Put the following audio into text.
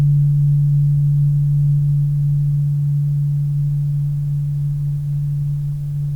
(no speech)